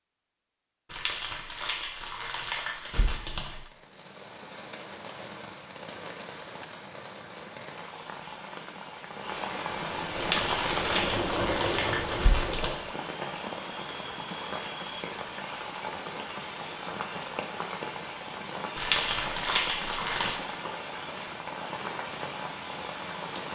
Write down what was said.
(no speech)